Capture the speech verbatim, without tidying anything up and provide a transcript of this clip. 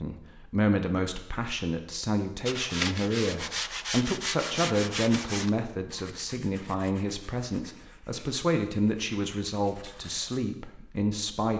murmured a most passionate salutation in her ear, and took such other gentle methods of signifying his presence as persuaded him that she was resolved to sleep, in spite